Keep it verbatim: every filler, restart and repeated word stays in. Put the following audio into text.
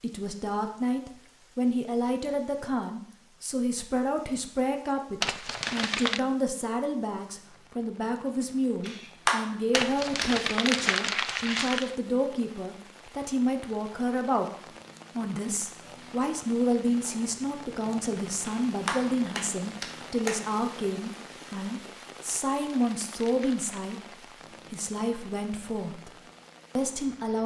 It was dark night when he alighted at the khan, so he spread out his prayer carpet and took down the saddlebags from the back of his mule and gave her with her furniture in charge of the doorkeeper that he might walk her about. On this, wise Nur al-Din ceased not to counsel his son Badr al-Din Hasan till his hour came, and, sighing one sobbing sigh, his life went forth. Blessed him Allah